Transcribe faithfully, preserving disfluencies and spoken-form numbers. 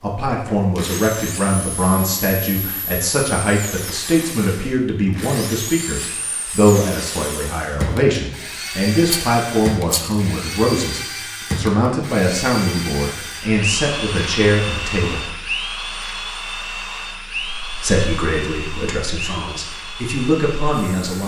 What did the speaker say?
A platform was erected round the bronze statue at such a height that the statesman appeared to be one of the speakers, though at a slightly higher elevation, and this platform was hung with roses, surmounted by a sounding board, and set with a chair and table. Said he gravely, addressing Franz, "If you look upon me as a